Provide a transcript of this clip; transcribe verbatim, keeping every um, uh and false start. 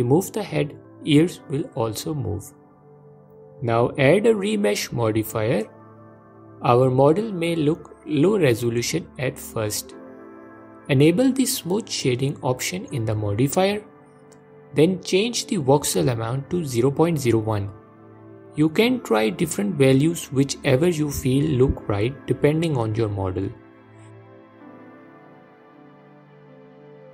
You move the head, ears will also move. Now add a remesh modifier. Our model may look low resolution at first. Enable the smooth shading option in the modifier. Then change the voxel amount to zero point zero one. You can try different values whichever you feel look right depending on your model.